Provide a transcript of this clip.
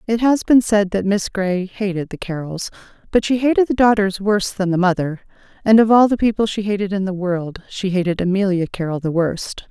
It has been said that Miss Grey hated the Carrolls, but she hated the daughters worse than the mother, and of all the people she hated in the world, she hated Amelia Carroll the worst.